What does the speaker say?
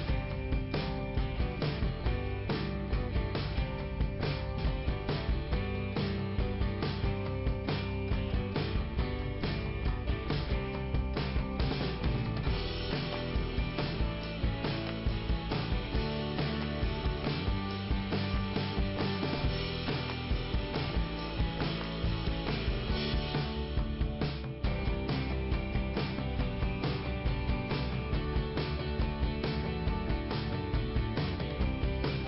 (no speech)